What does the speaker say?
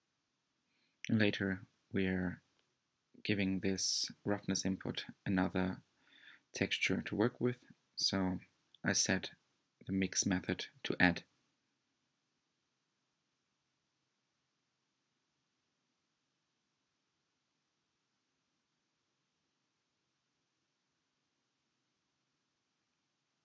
Later, we're giving this roughness input another texture to work with, so I set the mix method to add.